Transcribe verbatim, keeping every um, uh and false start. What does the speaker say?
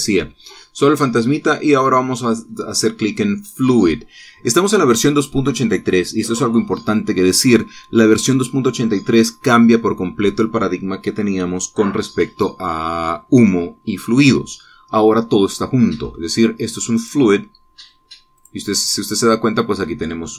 Solo el fantasmita y ahora vamos a hacer clic en Fluid. Estamos en la versión dos punto ochenta y tres y esto es algo importante que decir. La versión dos punto ochenta y tres cambia por completo el paradigma que teníamos con respecto a humo y fluidos. Ahora todo está junto, es decir, esto es un fluid. Y usted, si usted se da cuenta, pues aquí tenemos